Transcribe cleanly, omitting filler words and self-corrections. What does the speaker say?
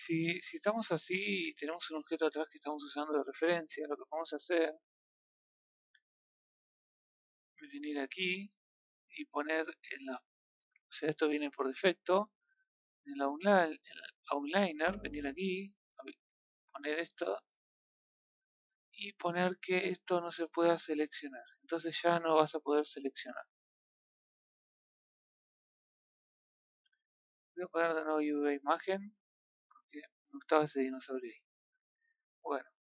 Si estamos así y tenemos un objeto atrás que estamos usando de referencia, lo que vamos a hacer es venir aquí y poner en la... O sea, esto viene por defecto. En el outliner, venir aquí, poner esto y poner que esto no se pueda seleccionar. Entonces ya no vas a poder seleccionar. Voy a poner de nuevo UV imagen porque me gustaba ese dinosaurio ahí. Bueno,